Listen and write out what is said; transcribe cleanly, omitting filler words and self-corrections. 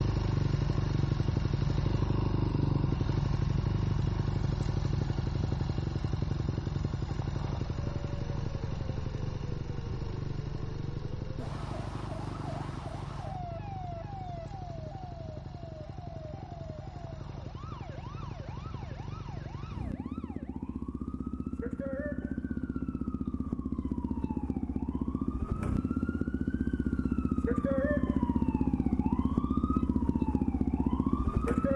(no speech)